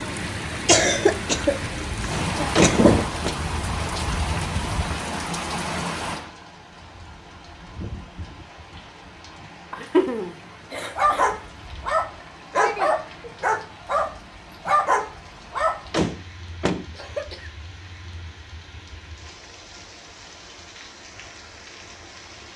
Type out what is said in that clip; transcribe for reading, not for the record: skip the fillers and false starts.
(no speech)